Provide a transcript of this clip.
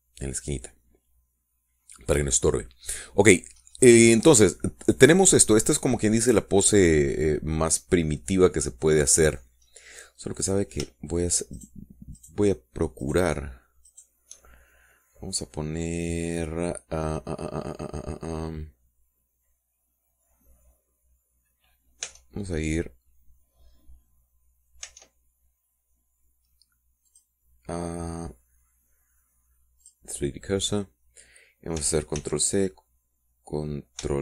en la esquinita, para que no estorbe. Ok, entonces, tenemos esto. Esta es como quien dice la pose más primitiva que se puede hacer. Solo que sabe que voy a procurar. Vamos a poner... Vamos a ir a 3D Cursor. Y vamos a hacer Control C, Control